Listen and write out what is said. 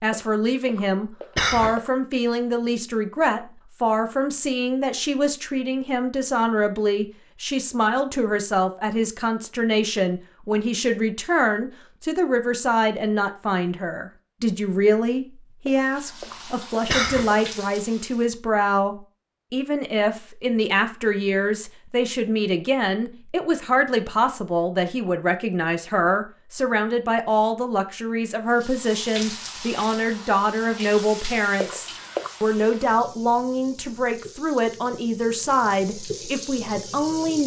As for leaving him, far from feeling the least regret, far from seeing that she was treating him dishonorably, she smiled to herself at his consternation when he should return to the riverside and not find her. "Did you really?" he asked, a flush of delight rising to his brow. Even if, in the after years, they should meet again, it was hardly possible that he would recognize her, surrounded by all the luxuries of her position, the honored daughter of noble parents. Were no doubt longing to break through it on either side. If we had only